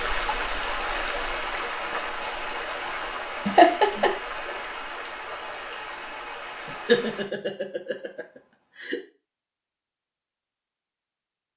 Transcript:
(no speech)